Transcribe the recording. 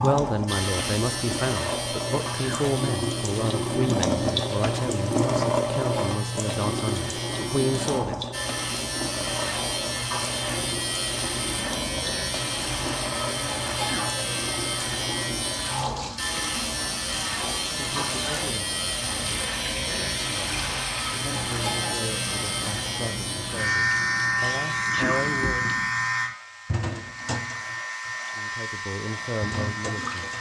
Well then, my lord, they must be found, but what can 4 men, or rather 3 men do, or I tell you, the Count and Monsieur d'Artagnan, if we ensure this? Incapable, infirm, old minister,